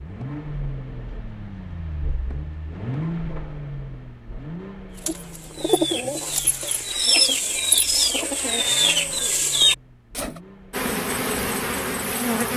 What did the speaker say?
(no speech)